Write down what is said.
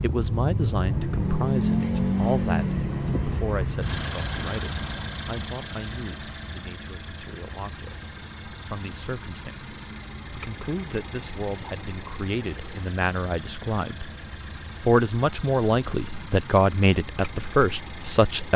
It was my design to comprise in it all that, before I set myself to write it, I thought I knew of the nature of material opera. From these circumstances, I conclude that this world had been created in the manner I described; for it is much more likely that God made it at the first such as